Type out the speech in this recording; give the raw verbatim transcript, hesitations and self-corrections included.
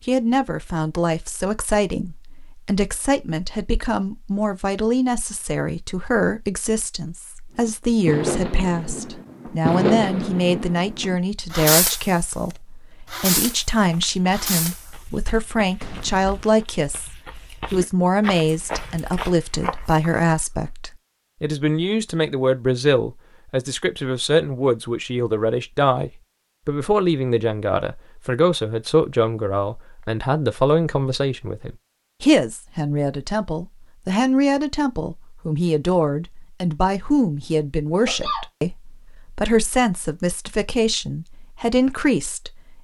He had never found life so exciting, and excitement had become more vitally necessary to her existence as the years had passed. Now and then he made the night journey to Darrowch Castle, and each time she met him with her frank, childlike kiss, he was more amazed and uplifted by her aspect. It has been used to make the word Brazil as descriptive of certain woods which yield a reddish dye. But before leaving the Jangada, Fragoso had sought Joam Garral and had the following conversation with him. His Henrietta Temple, the Henrietta Temple whom he adored and by whom he had been worshipped. But her sense of mystification had increased